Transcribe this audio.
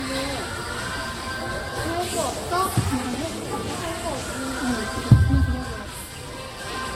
(no speech)